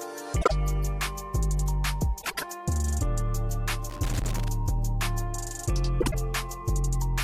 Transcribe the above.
(no speech)